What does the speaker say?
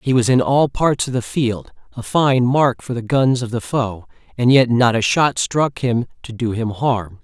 He was in all parts of the field, a fine mark for the guns of the foe, and yet not a shot struck him to do him harm.